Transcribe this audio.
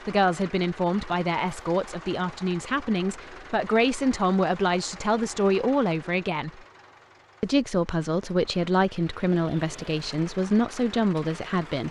The girls had been informed by their escorts of the afternoon's happenings, but Grace and Tom were obliged to tell the story all over again. The jigsaw puzzle to which he had likened criminal investigations was not so jumbled as it had been.